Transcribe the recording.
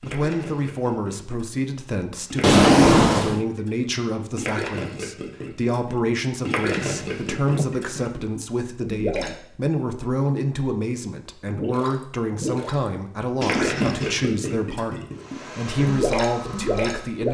When the reformers proceeded thence to concerning the nature of the sacraments, the operations of grace, the terms of acceptance with the deity, men were thrown into amazement, and were, during some time, at a loss how to choose their party, and he resolved to make the